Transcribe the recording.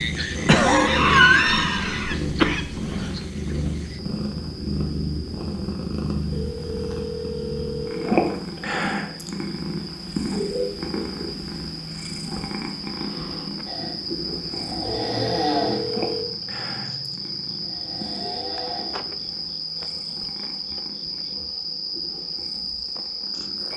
(no speech)